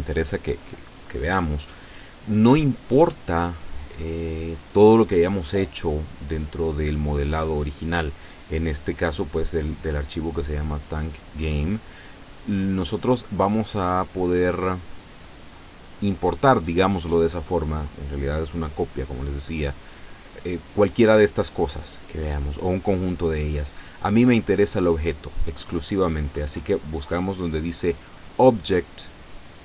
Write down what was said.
interesa que veamos. No importa todo lo que hayamos hecho dentro del modelado original, en este caso pues del archivo que se llama Tank Game, nosotros vamos a poder importar, digámoslo de esa forma, en realidad es una copia, como les decía, cualquiera de estas cosas que veamos, o un conjunto de ellas. A mí me interesa el objeto exclusivamente, así que buscamos donde dice Object